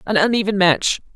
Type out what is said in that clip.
An uneven match.